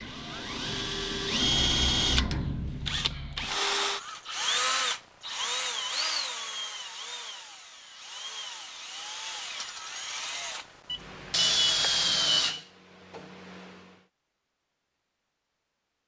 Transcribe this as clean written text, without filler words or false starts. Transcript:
(no speech)